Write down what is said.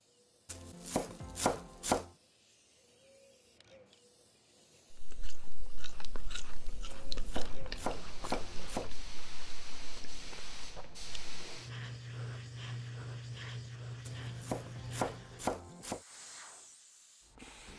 (no speech)